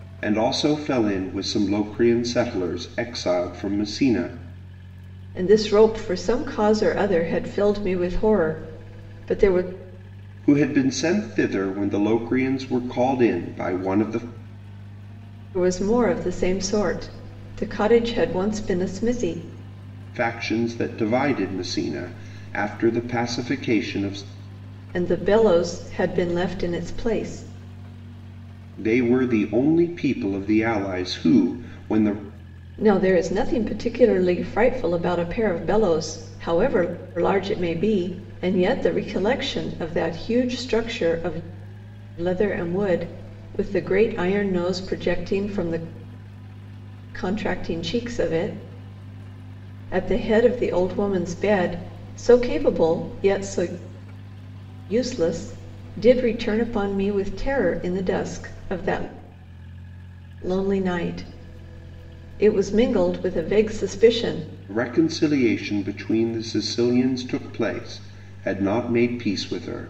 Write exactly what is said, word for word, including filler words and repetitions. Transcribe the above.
and also fell in with some Locrian settlers exiled from Messina. And this rope for some cause or other had filled me with horror, but there were who had been sent thither when the Locrians were called in by one of the There was more of the same sort. The cottage had once been a smithy. Factions that divided Messina after the pacification of and the bellows had been left in its place. They were the only people of the Allies who, when the Now there is nothing particularly frightful about a pair of bellows, however large it may be, and yet the recollection of that huge structure of leather and wood, with the great iron nose projecting from the contracting cheeks of it, at the head of the old woman's bed, so capable, yet so useless, did return upon me with terror in the dusk of that lonely night. It was mingled with a vague suspicion. Reconciliation between the Sicilians took place, had not made peace with her.